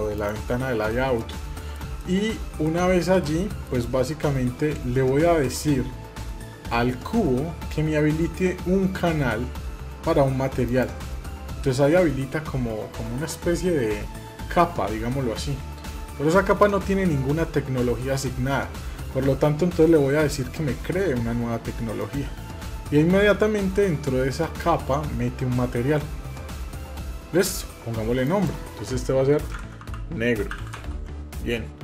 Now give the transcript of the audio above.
de la ventana de layout. Y una vez allí, pues básicamente le voy a decir al cubo que me habilite un canal para un material. Entonces ahí habilita como una especie de capa, digámoslo así. Pero esa capa no tiene ninguna tecnología asignada, por lo tanto entonces le voy a decir que me cree una nueva tecnología. Y inmediatamente dentro de esa capa mete un material. Listo, pongámosle nombre. Entonces este va a ser negro. Bien.